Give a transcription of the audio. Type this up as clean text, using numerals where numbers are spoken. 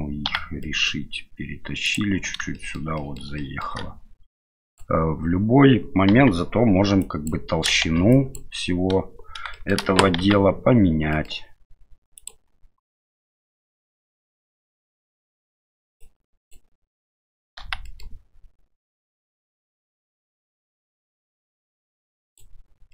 их решить. Перетащили чуть-чуть сюда, вот заехало. В любой момент зато можем как бы толщину всего этого дела поменять.